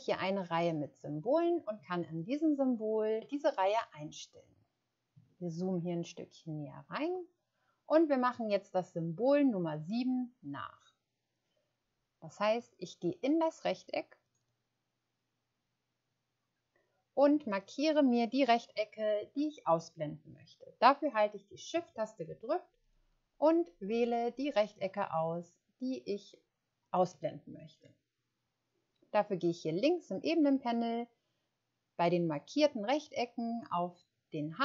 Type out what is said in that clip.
hier eine Reihe mit Symbolen und kann in diesem Symbol diese Reihe einstellen. Wir zoomen hier ein Stückchen näher rein und wir machen jetzt das Symbol Nummer 7 nach. Das heißt, ich gehe in das Rechteck und markiere mir die Rechtecke, die ich ausblenden möchte. Dafür halte ich die Shift-Taste gedrückt und wähle die Rechtecke aus, die ich ausblenden möchte. Dafür gehe ich hier links im Ebenenpanel bei den markierten Rechtecken auf den